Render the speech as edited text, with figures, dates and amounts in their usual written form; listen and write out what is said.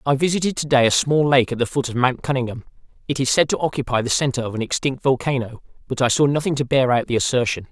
I visited today a small lake at the foot of Mount Cunningham. It is said to occupy the centre of an extinct volcano, but I saw nothing to bear out the assertion.